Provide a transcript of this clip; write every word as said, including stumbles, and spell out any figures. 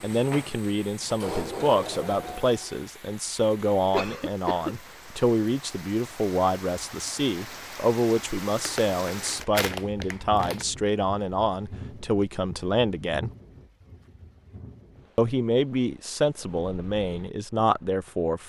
and then we can read in some of his books about the places, and so go on and on, until we reach the beautiful wide restless sea, over which we must sail in spite of wind and tide, straight on and on, till we come to land again. Though he may be sensible in the main, is not, therefore,